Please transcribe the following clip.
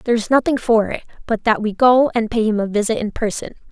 There's nothing for it but that we go and pay him a visit in person.